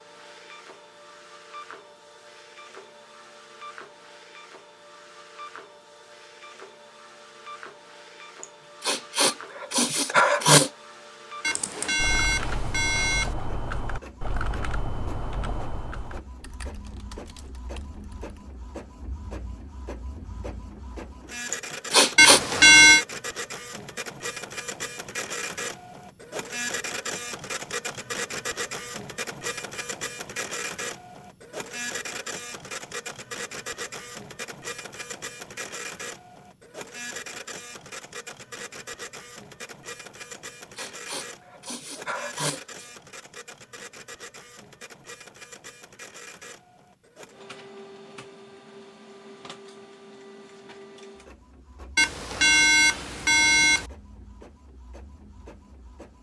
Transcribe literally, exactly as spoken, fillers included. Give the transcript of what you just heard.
(no speech)